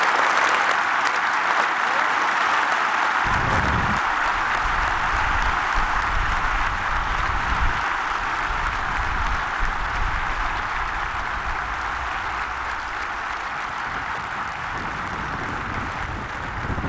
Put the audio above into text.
(no speech)